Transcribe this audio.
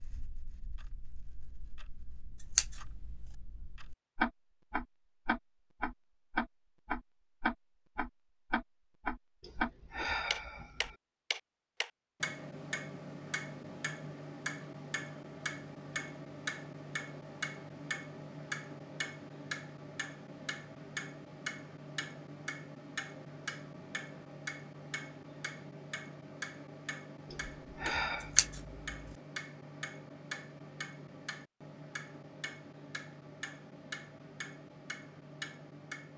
(no speech)